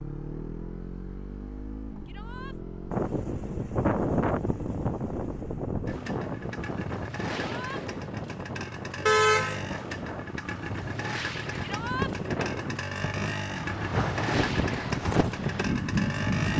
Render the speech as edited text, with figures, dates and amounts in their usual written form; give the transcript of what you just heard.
Get off! Get off! Get off!